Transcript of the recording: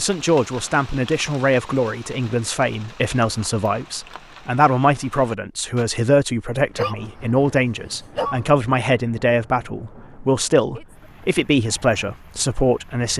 St George will stamp an additional ray of glory to England's fame if Nelson survives, and that almighty Providence, who has hitherto protected me in all dangers and covered my head in the day of battle, will still, if it be his pleasure, support and assist